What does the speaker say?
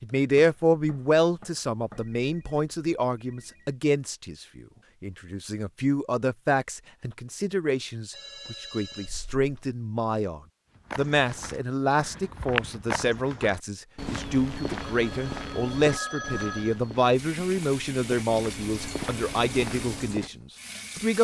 It may therefore be well to sum up the main points of the arguments against his view, introducing a few other facts and considerations which greatly strengthen my argument. The mass and elastic force of the several gases is due to the greater or less rapidity of the vibratory motion of their molecules under identical conditions.